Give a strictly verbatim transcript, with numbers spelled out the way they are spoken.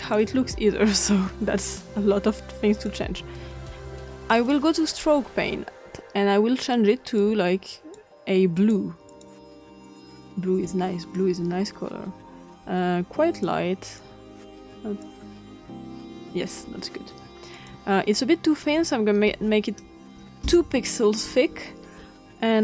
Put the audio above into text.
how it looks either, so that's a lot of things to change. I will go to stroke paint and I will change it to like a blue. Blue is nice, blue is a nice color. Uh, quite light. Uh, yes, that's good. Uh, it's a bit too thin, so I'm gonna ma make it two pixels thick.